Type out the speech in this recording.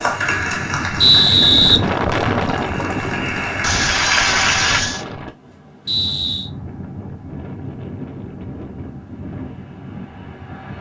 (no speech)